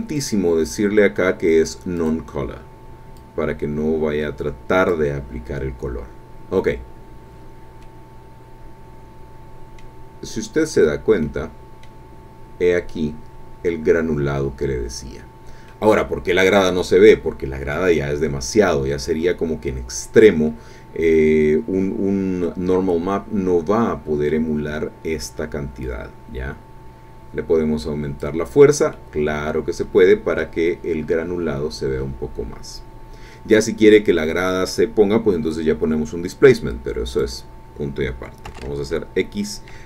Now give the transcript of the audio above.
importantísimo decirle acá que es non-color, para que no vaya a tratar de aplicar el color. Ok. Si usted se da cuenta, he aquí el granulado que le decía. Ahora, ¿por qué la grada no se ve? Porque la grada ya es demasiado, ya sería como que en extremo. Un normal map no va a poder emular esta cantidad, ¿ya? Le podemos aumentar la fuerza, claro que se puede, para que el granulado se vea un poco más. Ya si quiere que la grada se ponga, pues entonces ya ponemos un displacement, pero eso es punto y aparte. Vamos a hacer X